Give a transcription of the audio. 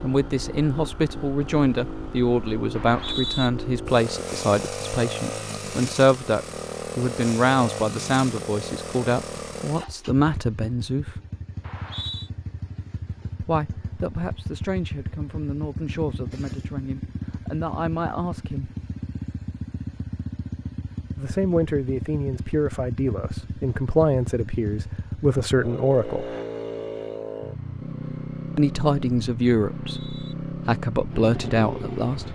and with this inhospitable rejoinder, the orderly was about to return to his place at the side of his patient, when Servadac, who had been roused by the sound of voices, called out, "What's the matter, Ben-Zoof?" "Why, that perhaps the stranger had come from the northern shores of the Mediterranean, and that I might ask him." The same winter the Athenians purified Delos, in compliance, it appears, with a certain oracle. "Any tidings of Europe's?" Hakkabut blurted out at last.